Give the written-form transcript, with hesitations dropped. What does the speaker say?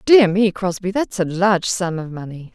Dear me, Crosby, that's a large sum of money.